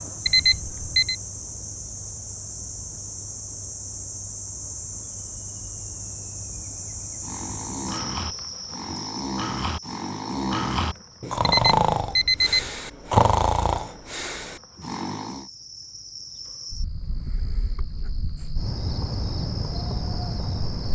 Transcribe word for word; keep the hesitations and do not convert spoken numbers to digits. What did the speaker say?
(no speech)